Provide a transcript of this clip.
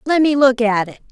Let me look at it.